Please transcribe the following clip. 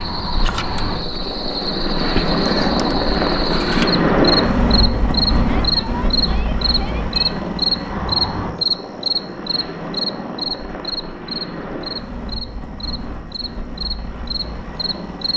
(no speech)